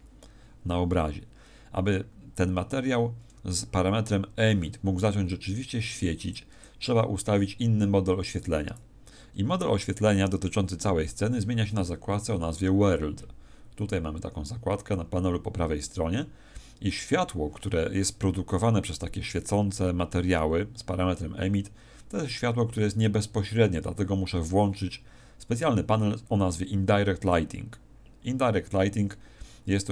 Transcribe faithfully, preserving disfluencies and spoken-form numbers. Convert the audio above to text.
na obrazie. Aby ten materiał z parametrem emit mógł zacząć rzeczywiście świecić, trzeba ustawić inny model oświetlenia. I model oświetlenia dotyczący całej sceny zmienia się na zakładce o nazwie World. Tutaj mamy taką zakładkę na panelu po prawej stronie i światło, które jest produkowane przez takie świecące materiały z parametrem emit, to jest światło, które jest nie bezpośrednie, dlatego muszę włączyć specjalny panel o nazwie Indirect Lighting. Indirect Lighting jest to